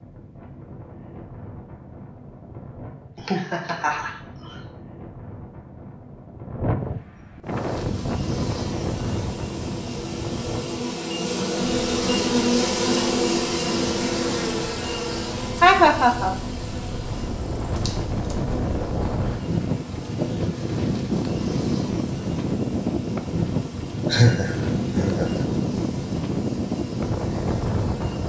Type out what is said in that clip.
(no speech)